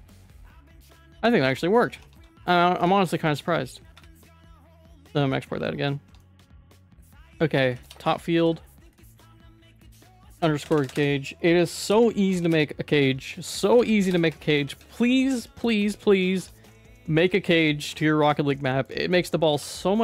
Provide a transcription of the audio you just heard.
I think that actually worked. I'm honestly kind of surprised. Export that again. Okay, top field. Underscore cage. It is so easy to make a cage. So easy to make a cage. Please, please, please make a cage to your Rocket League map. It makes the ball so much